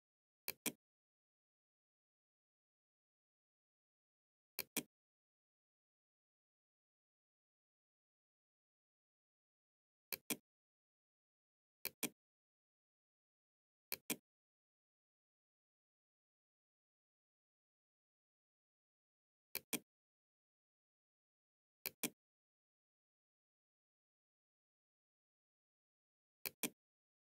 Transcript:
(no speech)